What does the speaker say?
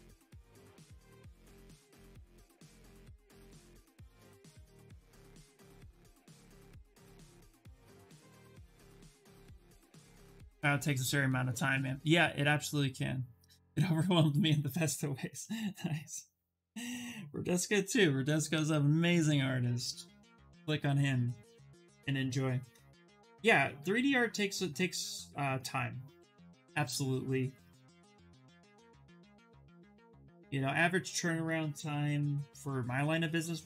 It takes a certain amount of time, man. Yeah, it absolutely can. It overwhelmed me in the best of ways. Nice. Rodesco too. Rodesco's an amazing artist. Click on him and enjoy. Yeah, 3D art takes time. Absolutely. You know, average turnaround time for my line of business